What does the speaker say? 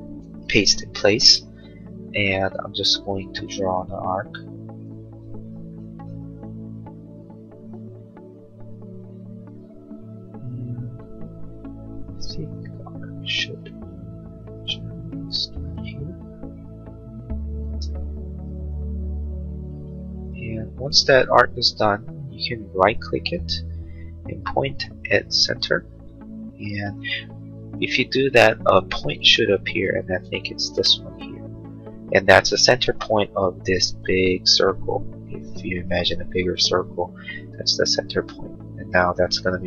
paste in place, and I'm just going to draw the arc. I think the arc should generally start here. And once that arc is done, you can right click it and point at center, and if you do that, a point should appear, and I think it's this one here, and that's the center point of this big circle. If you imagine a bigger circle, that's the center point, and now that's going to be